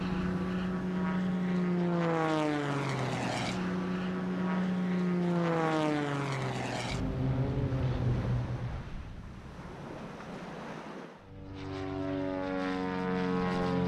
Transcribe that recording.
(no speech)